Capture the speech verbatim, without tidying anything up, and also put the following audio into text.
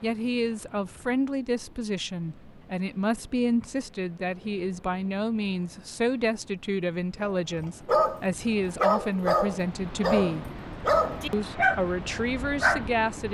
Yet he is of friendly disposition, and it must be insisted that he is by no means so destitute of intelligence as he is often represented to be. A retriever's sagacity